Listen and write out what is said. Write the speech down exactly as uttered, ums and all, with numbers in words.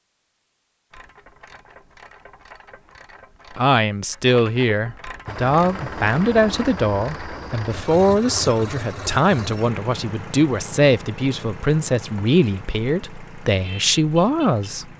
I am still here. The dog bounded out to the door, and before the soldier had time to wonder what he would do or say if the beautiful princess really appeared, there she was.